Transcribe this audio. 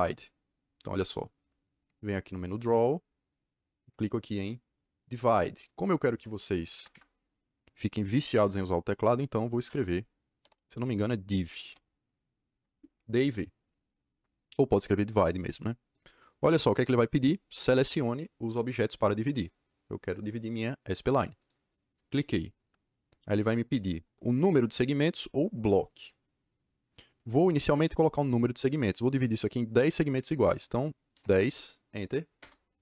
divide. Então, olha só. Venho aqui no menu Draw, clico aqui em Divide. Como eu quero que vocês fiquem viciados em usar o teclado, então eu vou escrever, se eu não me engano, é div. Ou pode escrever divide mesmo, né? Olha só, o que é que ele vai pedir? Selecione os objetos para dividir. Eu quero dividir minha spline. Cliquei. Aí ele vai me pedir o número de segmentos ou block. Vou inicialmente colocar um número de segmentos. Vou dividir isso aqui em 10 segmentos iguais. Então, 10, Enter.